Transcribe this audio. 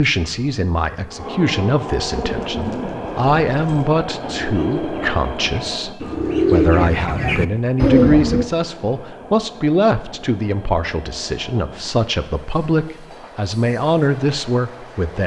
deficiencies in my execution of this intention, I am but too conscious. Whether I have been in any degree successful must be left to the impartial decision of such of the public as may honor this work with their